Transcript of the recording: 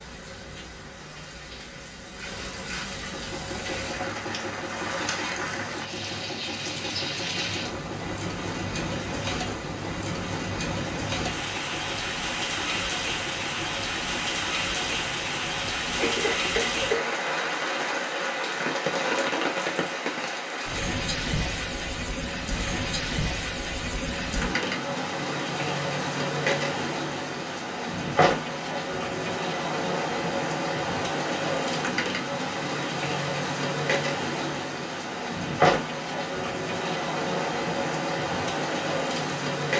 (no speech)